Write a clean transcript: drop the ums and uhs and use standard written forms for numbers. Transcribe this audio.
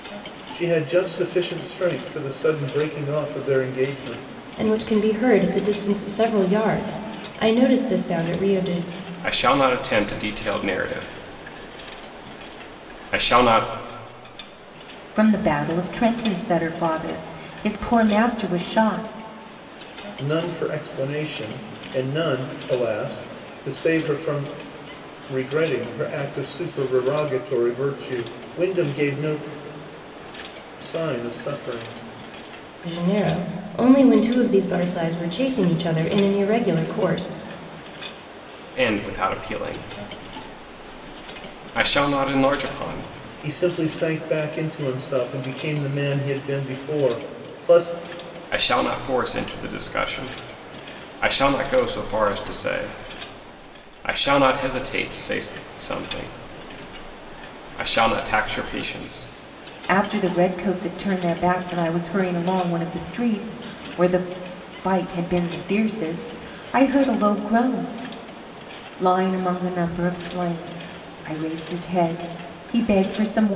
She had just sufficient strength for the sudden breaking off of their engagement, and which can be heard at the distance of several yards. I noticed this sound at Rio de... I shall not attempt a detailed narrative. I shall not... From the Battle of Trenton, said her father. His poor master was shot. None for explanation, and none, alas, to save her from regretting her act of supererogatory virtue. Wyndham gave no sign of suffering. Janeiro, only when two of these butterflies were chasing each other in an irregular course. And without appealing. I shall not enlarge upon. He simply sank back into himself and became the man he had been before. Plus, I shall not force into the discussion. I shall not go so far as to say. I shall not hesitate to say something. I shall not tax your patience. After the redcoats had turned their backs and I was hurrying along one of the streets where the fight had been the fiercest, I heard a low groan. Lying among a number of slain, I raised his head. He begged for some